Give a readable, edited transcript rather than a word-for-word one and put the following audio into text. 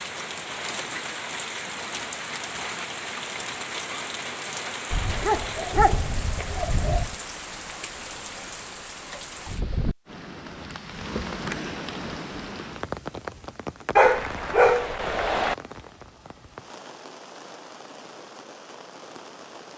(no speech)